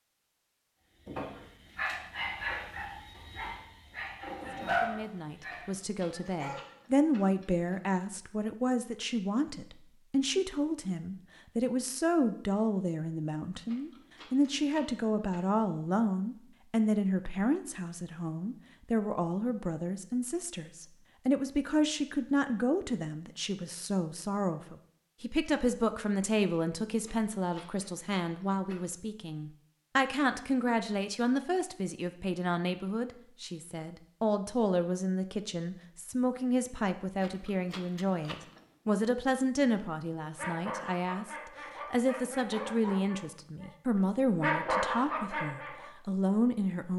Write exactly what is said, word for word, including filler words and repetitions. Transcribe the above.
After midnight was to go to bed. Then the White Bear asked what it was that she wanted, and she told him that it was so dull there in the mountain, and that she had to go about all alone, and that in her parents' house at home there were all her brothers and sisters, and it was because she could not go to them that she was so sorrowful. He picked up his book from the table and took his pencil out of Crystal's hand while we were speaking. "I can't congratulate you on the first visit you have paid in our neighborhood," she said. Old Toller was in the kitchen, smoking his pipe without appearing to enjoy it. "Was it a pleasant dinner party last night?" I asked, as if the subject really interested me. Her mother wanted to talk with her, alone in her own